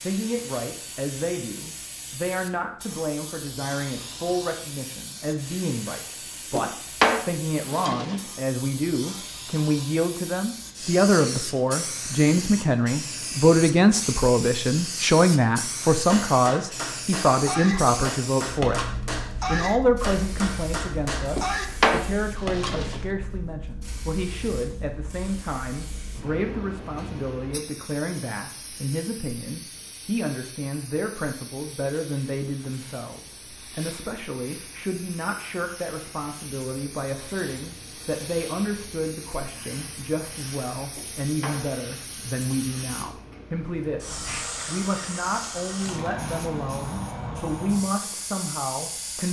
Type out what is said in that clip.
thinking it right as they do, they are not to blame for desiring its full recognition as being right. But, thinking it wrong, as we do, can we yield to them? The other of the four, James McHenry, voted against the prohibition, showing that, for some cause, he thought it improper to vote for it. In all their pleasant complaints against us, the territories are scarcely mentioned, but he should, at the same time, brave the responsibility of declaring that, in his opinion, he understands their principles better than they did themselves, and especially should he not shirk that responsibility by asserting that they understood the question just as well and even better than we do now. Simply this: we must not only let them alone, but we must somehow